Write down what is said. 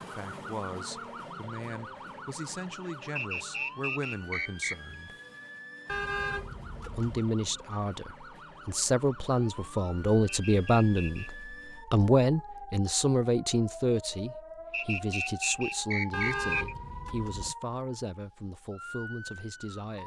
Fact was, the man was essentially generous where women were concerned. Undiminished ardour, and several plans were formed only to be abandoned. And when, in the summer of 1830, he visited Switzerland and Italy, he was as far as ever from the fulfilment of his desires.